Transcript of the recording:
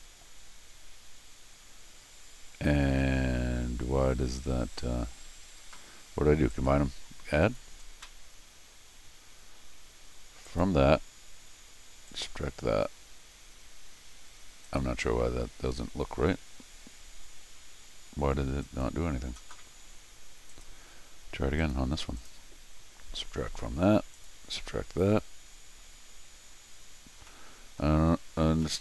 And why does that, what do I do? Combine them? Add? From that, subtract that. I'm not sure why that doesn't look right. Why did it not do anything? Try it again on this one. Subtract from that, subtract that. I don't understand.